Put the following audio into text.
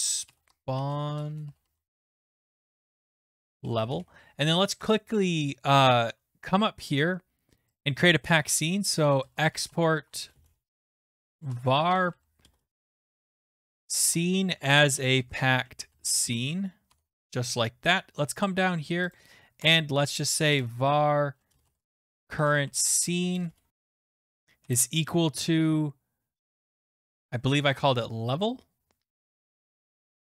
spawn level. And then let's quickly come up here and create a pack scene. So export var scene as a packed scene, just like that. Let's come down here and let's just say var current scene is equal to, I believe I called it level.